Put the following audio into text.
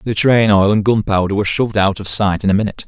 The train oil and gunpowder were shoved out of sight in a minute.